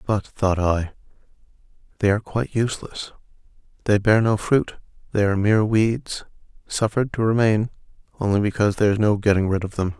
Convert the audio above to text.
But, thought I, they are quite useless. They bear no fruit. They are mere weeds, suffered to remain, only because there is no getting rid of them.